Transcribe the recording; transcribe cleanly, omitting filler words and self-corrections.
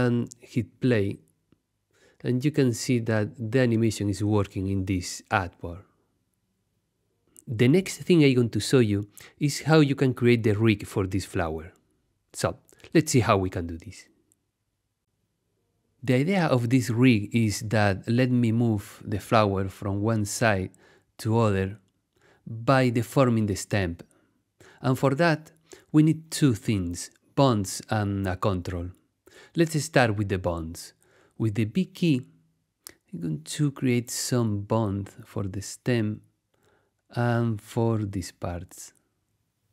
and hit play, and you can see that the animation is working in this ad bar. The next thing I'm going to show you is how you can create the rig for this flower. So let's see how we can do this. The idea of this rig is that let me move the flower from one side to other by deforming the stem. And for that, we need two things, bonds and a control. Let's start with the bonds. With the B key, I'm going to create some bond for the stem and for these parts.